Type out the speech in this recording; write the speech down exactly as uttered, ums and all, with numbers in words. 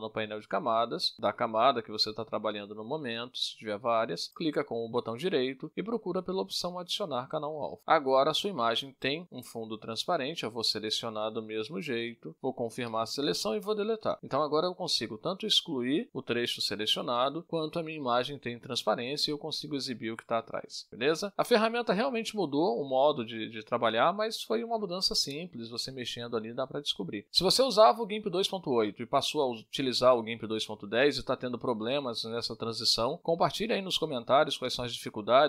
no painel de camadas, da camada que você está trabalhando no momento, se tiver várias, clica com o botão direito e procura pela opção adicionar canal alfa. Agora a sua imagem tem um fundo transparente, eu vou selecionar do mesmo jeito, vou confirmar a seleção e vou deletar. Então agora eu consigo tanto excluir o trecho selecionado, quanto a minha imagem tem transparência e eu consigo exibir o que está atrás, beleza? A ferramenta realmente mudou o modo de, de trabalhar, mas foi uma mudança simples, você mexendo ali dá para descobrir. Se você usava o GIMP dois ponto oito e passou a utilizar o GIMP dois ponto dez e está tendo problemas nessa transição, compartilhe aí nos comentários quais são as dificuldades.